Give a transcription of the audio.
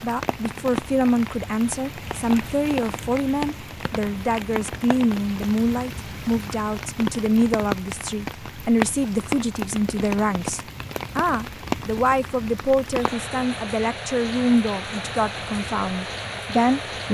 But before Philemon could answer, some 30 or 40 men, their daggers gleaming in the moonlight, moved out into the middle of the street and received the fugitives into their ranks. "Ah, the wife of the porter who stands at the lecture room door," which got confounded. Then